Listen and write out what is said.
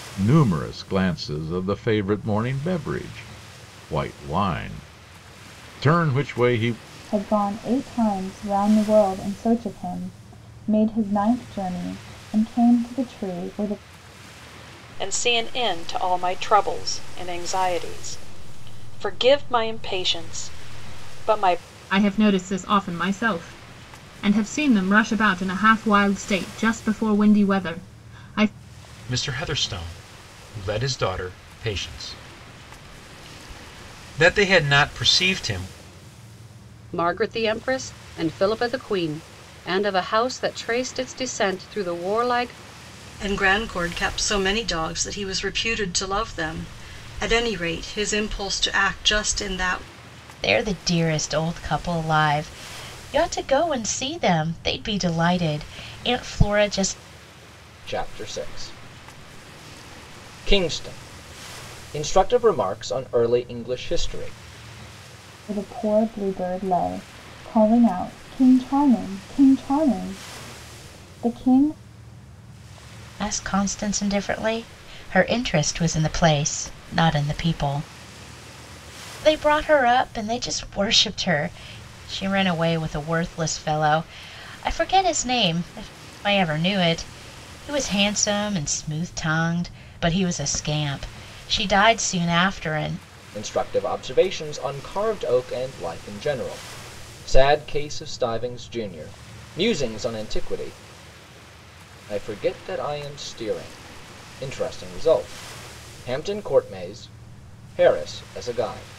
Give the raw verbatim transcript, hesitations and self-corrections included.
numerous glances of the favorite morning beverage, white wine. Turn which way he had gone eight times round the world in search of him, made his ninth journey, and came to the tree where the and see an end to all my troubles and anxieties. Forgive my impatience, but my I have noticed this often myself, and have seen them rush about in a half-wild state just before windy weather. I Mister Heatherstone, who led his daughter, Patience. That they had not perceived him. Margaret the Empress, and Philippa the Queen, and of a house that traced its descent through the warlike. And Grandcourt kept so many dogs that he was reputed to love them. At any rate, his impulse to act just in that. They're the dearest old couple alive. You ought to go and see them. They'd be delighted. Aunt Flora just... Chapter six. Kingston. Instructive remarks on early English history. The poor bluebird lay, calling out, "King Charming, King Charming." The king asked Constance indifferently. Her interest was in the place, not in the people. They brought her up, and they just worshipped her. She ran away with a worthless fellow. I forget his name, if I ever knew it. He was handsome and smooth-tongued, but he was a scamp. She died soon after, and... Instructive observations on carved oak and life in general. Sad case of Stuyvesant Junior Musings on antiquity. I forget that I am steering. Interesting result. Hampton Court Maze. Harris as a guide.